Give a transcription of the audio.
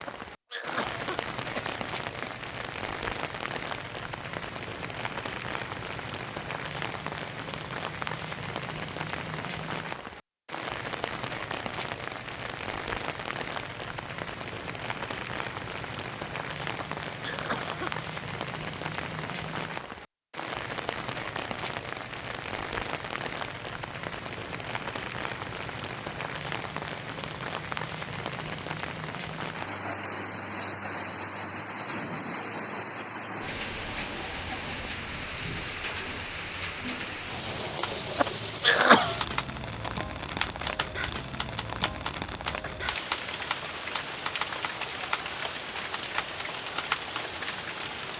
(no speech)